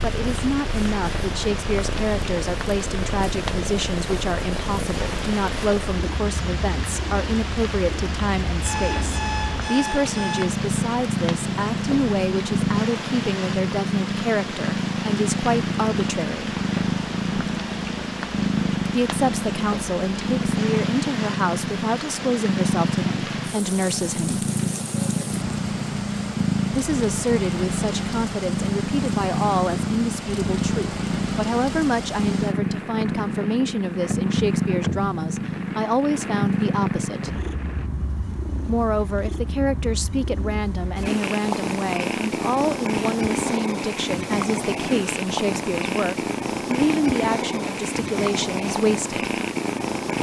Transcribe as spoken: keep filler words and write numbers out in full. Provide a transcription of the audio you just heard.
But it is not enough that Shakespeare's characters are placed in tragic positions which are impossible, do not flow from the course of events, are inappropriate to time and space. These personages, besides this, act in a way which is out of keeping with their definite character, and is quite arbitrary. He accepts the counsel and takes Lear into her house without disclosing herself to him, and nurses him. This is asserted with such confidence and repeated by all as indisputable truth. But however much I endeavored to find confirmation of this in Shakespeare's dramas, I always found the opposite. Moreover, if the characters speak at random and in a random way, and all in one and the same diction, as is the case in Shakespeare's work, even the action of gesticulation is wasted.